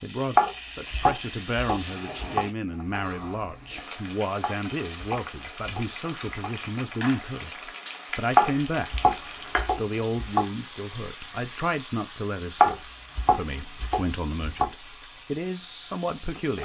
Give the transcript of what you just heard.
They brought such pressure to bear on her that she came in and married Larch, who was and is wealthy, but whose social position was beneath her. But I came back, though the old wound still hurt. I tried not to let her see. For me, went on the merchant, it is somewhat peculiar.